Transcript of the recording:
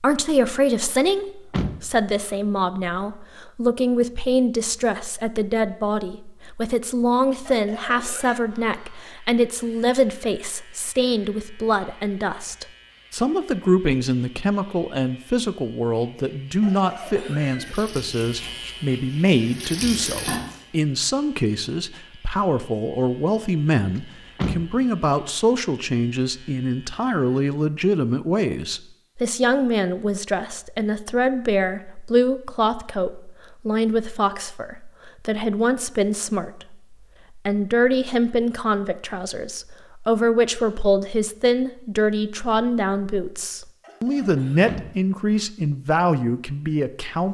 "Aren't they afraid of sinning?" said the same mob now, looking with pained distress at the dead body, with its long, thin, half-severed neck and its livid face stained with blood and dust. Some of the groupings in the chemical and physical world that do not fit man's purposes may be made to do so. In some cases, powerful or wealthy men can bring about social changes in entirely legitimate ways. This young man was dressed in a threadbare blue cloth coat lined with fox fur that had once been smart, and dirty hempen convict trousers, over which were pulled his thin, dirty, trodden-down boots. Only the net increase in value can be accounted